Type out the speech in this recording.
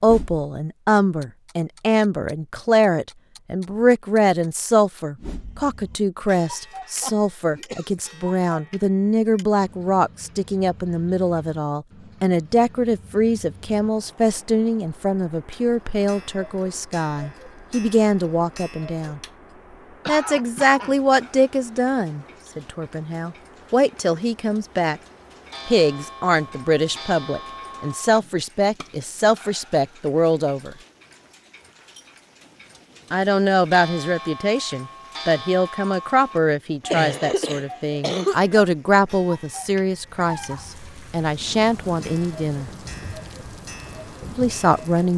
opal and umber and amber and claret and brick red and sulphur, cockatoo crest, sulphur against brown with a nigger black rock sticking up in the middle of it all, and a decorative frieze of camels festooning in front of a pure pale turquoise sky. He began to walk up and down. "That's exactly what Dick has done," said Torpenhow. "Wait till he comes back. Pigs aren't the British public, and self-respect is self-respect the world over. I don't know about his reputation, but he'll come a cropper if he tries that sort of thing. I go to grapple with a serious crisis, and I shan't want any dinner." He sought running